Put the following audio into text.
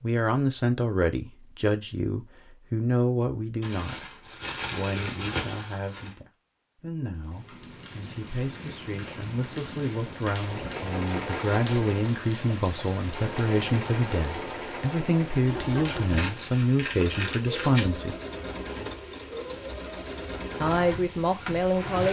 We are on the scent already. Judge you, who know what we do not, when we shall have you down. And now, as he paced the streets and listlessly looked round on the gradually increasing bustle and preparation for the day, everything appeared to yield to him some new occasion for despondency. I, with mock melancholy,